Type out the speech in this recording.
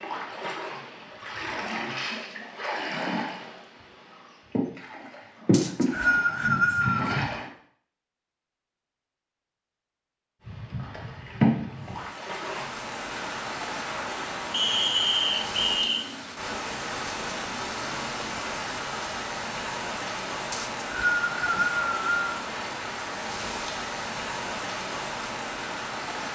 (no speech)